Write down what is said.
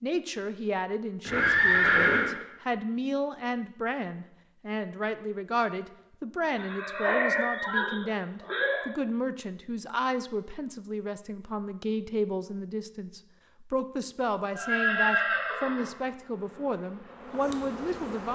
Nature, he added in Shakespeare's words, had meal and bran, and, rightly regarded, the bran in its way was not to be condemned. The good merchant, whose eyes were pensively resting upon the gay tables in the distance, broke the spell by saying that, from the spectacle before them, one would little divine